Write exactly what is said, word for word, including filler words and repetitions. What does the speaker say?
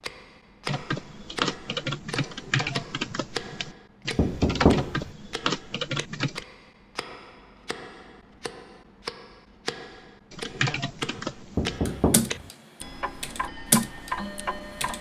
(no speech)